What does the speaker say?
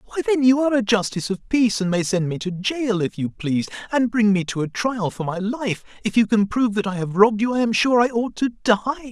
Why then you are a justice of peace, and may send me to jail if you please, and bring me to a trial for my life. If you can prove that I have robbed you, I am sure I ought to die.